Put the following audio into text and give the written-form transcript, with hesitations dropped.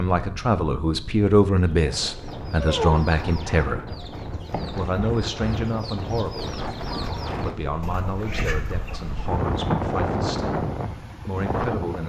I'm like a traveler who has peered over an abyss and has drawn back in terror. What I know is strange enough and horrible, but beyond my knowledge there are depths and horrors more frightful still, more incredible than